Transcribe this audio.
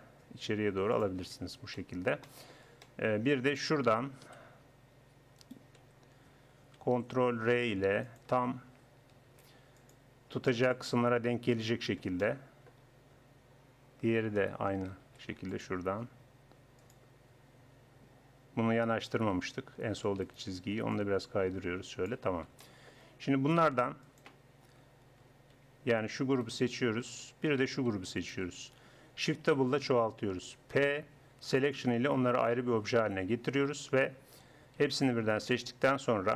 içeriye doğru alabilirsiniz bu şekilde. Bir de şuradan Ctrl R ile tam tutacağı kısımlara denk gelecek şekilde, diğeri de aynı şekilde şuradan. Bunu yanaştırmamıştık. En soldaki çizgiyi. Onu da biraz kaydırıyoruz şöyle. Tamam. Şimdi bunlardan, yani şu grubu seçiyoruz. Bir de şu grubu seçiyoruz. Shift Tab ile çoğaltıyoruz. P Selection ile onları ayrı bir obje haline getiriyoruz ve hepsini birden seçtikten sonra